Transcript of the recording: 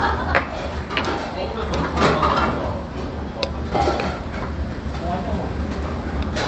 (no speech)